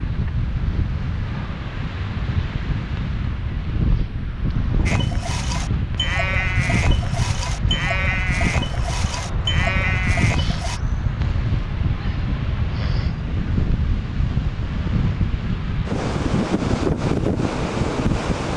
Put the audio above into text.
(no speech)